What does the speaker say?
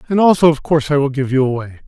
And also, of course, I will give you away.